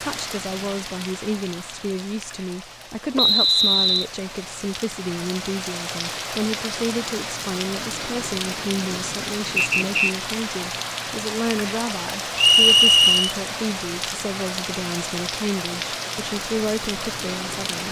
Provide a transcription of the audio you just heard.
Touched as I was by his eagerness to be of use to me, I could not help smiling at Jacob's simplicity and enthusiasm when he proceeded to explain that this person with whom he was so anxious to make me acquainted was a learned rabbi, who at this time taught Hebrew to several of the gownsmen of Cambridge, which he threw open quickly and suddenly.